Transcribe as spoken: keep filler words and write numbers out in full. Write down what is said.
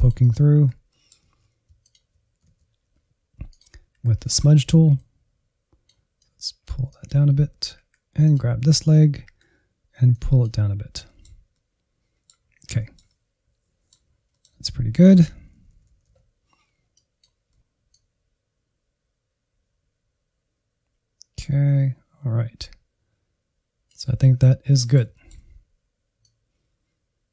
poking through with the smudge tool. Let's pull that down a bit and grab this leg and pull it down a bit. Okay, that's pretty good. Okay, all right. So I think that is good.